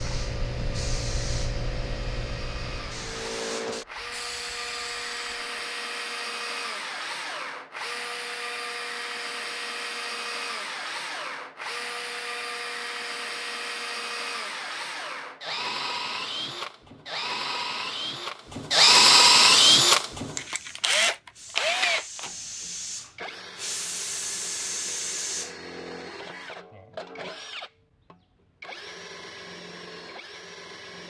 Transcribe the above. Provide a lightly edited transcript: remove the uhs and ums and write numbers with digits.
(no speech)